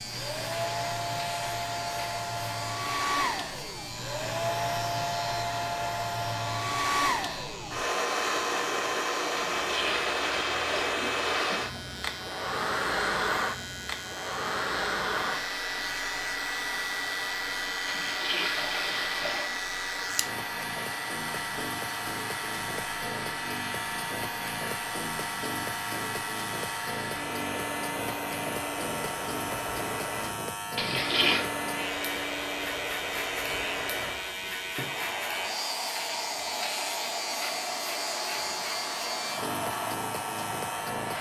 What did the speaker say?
(no speech)